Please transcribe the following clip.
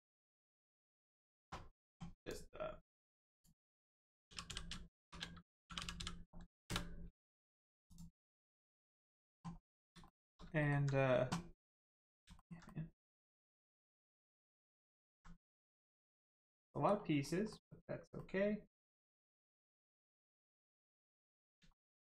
Just and yeah, man. A lot of pieces, but that's okay.